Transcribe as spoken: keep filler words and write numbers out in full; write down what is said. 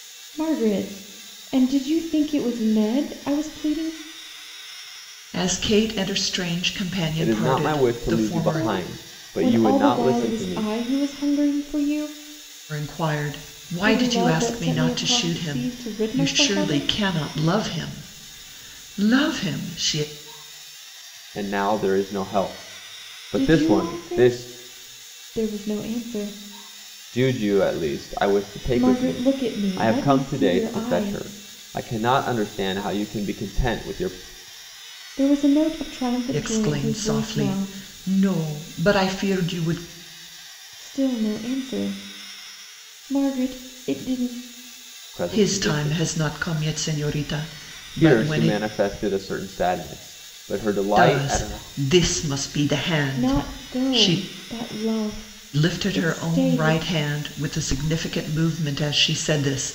Margaret, and did you think it was Ned I was pleading? As Kate and her strange companion parted, it is not my wish to leave you behind, but you would not listen to me. When all the while it was I who was hungering for you? Inquired, why did you ask me not to shoot him? You surely cannot love him. Love him, she... And now there is no help. But this one, this... There was no answer. Juju, at least, I wish to take with me. Look at me. I have come today to fetch her. I cannot understand how you can be content with your... There was a note of triumphant exclaimed softly, no, but I feared you would... Still no answer. Margaret, it didn't... Present His condition. time has not come yet, señorita. Here she manifested a certain sadness, but her delight does, at her... This must be the hand. Not go, she that love. lifted her own right hand with a significant movement as she said this,